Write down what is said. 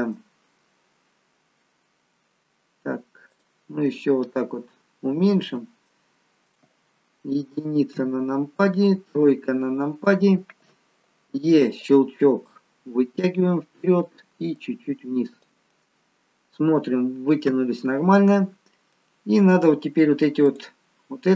Так, ну еще вот так вот уменьшим. Единица на нампаде, тройка на нампаде. Е, щелчок. Вытягиваем вперед и чуть-чуть вниз. Смотрим, вытянулись нормально. И надо вот теперь вот эти вот